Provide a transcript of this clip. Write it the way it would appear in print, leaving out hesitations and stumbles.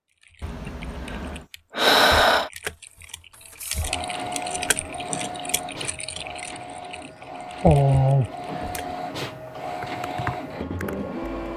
Oh.